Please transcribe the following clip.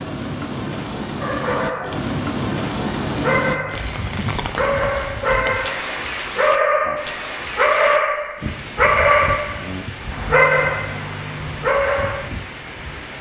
(no speech)